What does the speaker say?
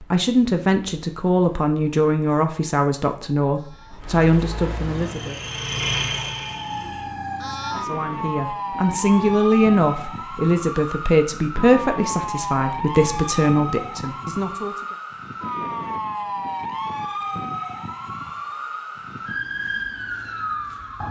I shouldn't have ventured to call upon you during your office hours, Dr. North, but I understood from Elizabeth. So I'm here. And singularly enough, Elizabeth appeared to be perfectly satisfied with this paternal dictum. It's not altogether...